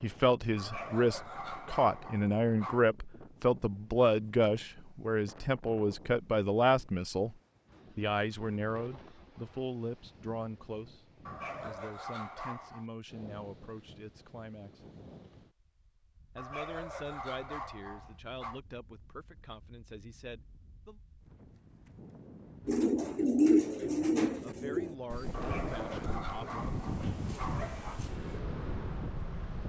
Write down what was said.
He felt his wrist caught in an iron grip, felt the blood gush where his temple was cut by the last missile. The eyes were narrowed, the full lips drawn close, as though some tense emotion now approached its climax. As mother and son dried their tears, the child looked up with perfect confidence as he said, a very large, old-fashioned oblong.